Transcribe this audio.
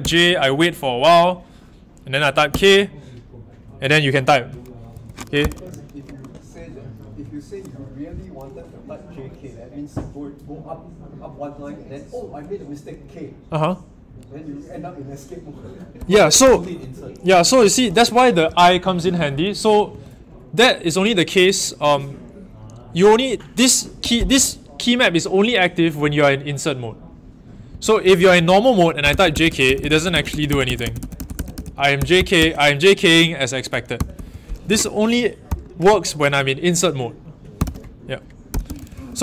J, I wait for a while, and then I type K, and then you can type. Okay. If you say you really wanted to type JK, that means go up one line, and then I made a mistake K. Then you end up in escape mode. Yeah. So you see, that's why the I comes in handy. So that is only the case. This key map is only active when you are in insert mode. So if you are in normal mode and I type JK, it doesn't actually do anything. I am JKing as expected. This only works when I'm in insert mode. Yeah.